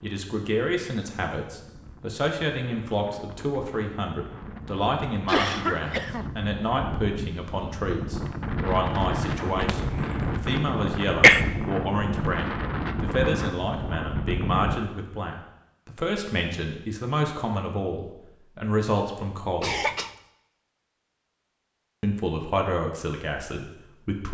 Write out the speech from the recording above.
It is gregarious in its habits, associating in flocks of 200 or 300, delighting in marshy ground, and at night perching upon trees, or on high situations. The female is yellow, or orange-brown, the feathers in like manner being margined with black. The first mentioned is the most common of all, and results from cold. A spoonful of hydroxylic acid with